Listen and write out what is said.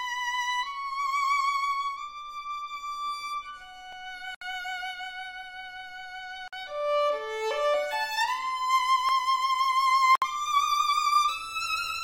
(no speech)